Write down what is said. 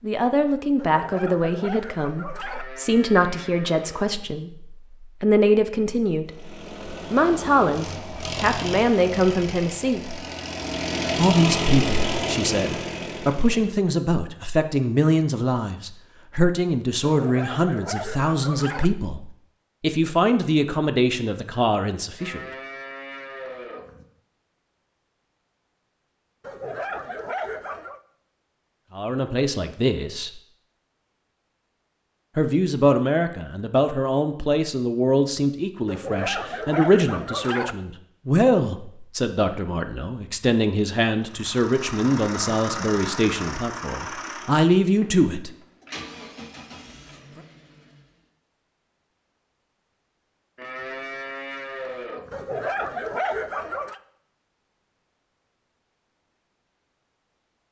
The other, looking back over the way he had come, seemed not to hear Jed's question, and the native continued. Mine's Holland. Captain Man, they come from Tennessee. All these people, she said, are pushing things about, affecting millions of lives, hurting and disordering hundreds of thousands of people. If you find the accommodation of the car insufficient, car in a place like this, her views about America and about her own place in the world seemed equally fresh and original to Sir Richmond. Well, said Dr. Martineau, extending his hand to Sir Richmond on the Salisbury Station platform, I leave you to it.